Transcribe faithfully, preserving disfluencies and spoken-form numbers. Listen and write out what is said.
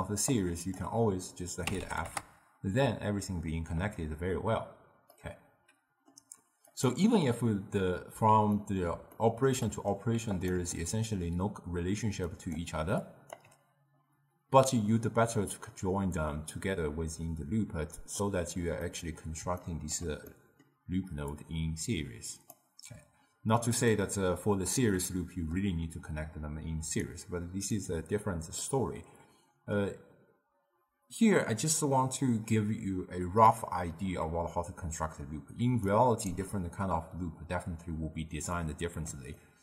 of the series, you can always just hit F, then everything being connected very well. Okay. So even if the from the operation to operation there is essentially no relationship to each other, but you'd better to join them together within the loop so that you are actually constructing this uh, loop node in series. Okay. Not to say that uh, for the series loop you really need to connect them in series, but this is a different story. Uh, here I just want to give you a rough idea about how to construct a loop. In reality, different kind of loop definitely will be designed differently.